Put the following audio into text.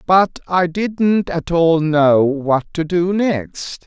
but I didn't at all know what to do next.